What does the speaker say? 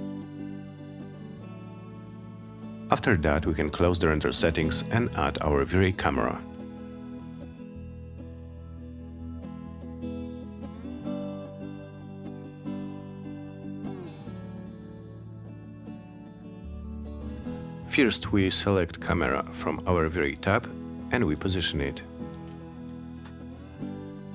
After that, we can close the render settings and add our V-Ray camera. First, we select camera from our V-Ray tab and we position it.